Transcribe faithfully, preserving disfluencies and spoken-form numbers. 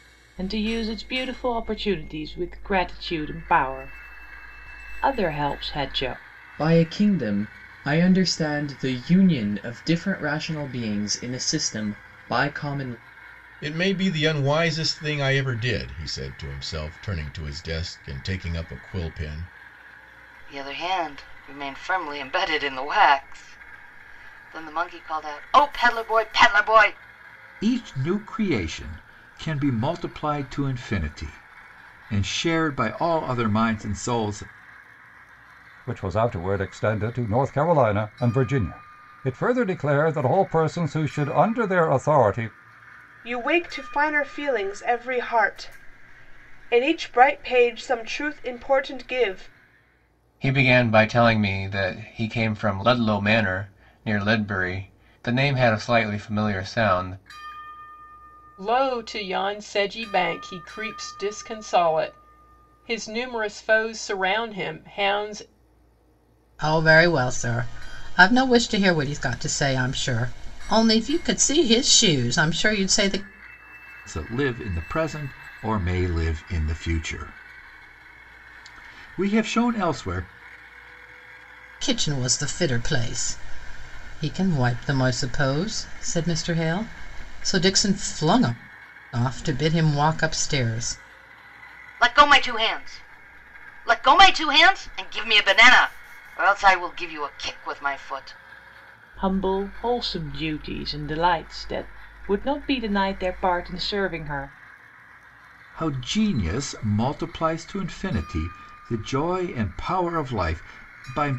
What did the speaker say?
and to use its beautiful opportunities with gratitude and power. Other helps, Hecho. By a kingdom, I understand the union of different rational beings in a system by common. It may be the unwisest thing I ever did, he said to himself, turning to his desk and taking up a quill pen. The other hand remained firmly embedded in the wax. Then the monkey called out, "Oh, peddler boy, peddler boy!" Each new creation can be multiplied to infinity and shared by all other minds and souls, which was afterward extended to North Carolina and Virginia. It further declared that all persons who should, under their authority, you wake to finer feelings every heart. In each bright page some truth important give. He began by telling me that he came from Ludlow Manor, near Ledbury. The name had a slightly familiar sound. Lo, to yon sedgy bank he creeps disconsolate. His numerous foes surround him, hounds. Oh, very well, sir. I've no wish to hear what he's got to say, I'm sure. Only if you could see his shoes, I'm sure you'd say that that live in the present or may live in the future. We have shown elsewhere kitchen was the fitter place. He can wipe them, I suppose, said Mister Hale. So Dixon flung him off to bid him walk upstairs. Let go my two hands. Let go my two hands and give me a banana, or else I will give you a kick with my foot. Humble, wholesome duties and delights that would not be denied their part in serving her. How genius multiplies to infinity the joy and power of life by